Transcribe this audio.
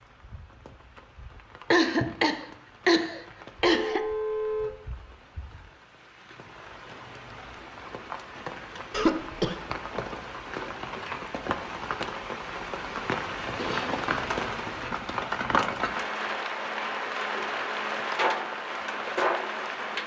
(no speech)